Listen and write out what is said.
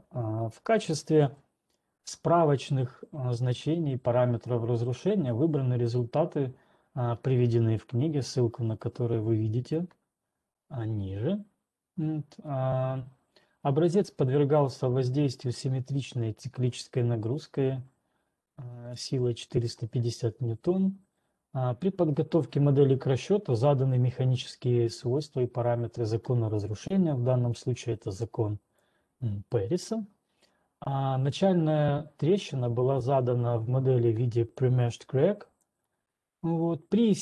В качестве справочных значений параметров разрушения выбраны результаты, приведенные в книге, ссылку на которые вы видите ниже. Образец подвергался воздействию симметричной циклической нагрузкой силой 450 ньютон. При подготовке модели к расчету заданы механические свойства и параметры закона разрушения. В данном случае это закон Перриса. Начальная трещина была задана в модели в виде pre-meshed crack. При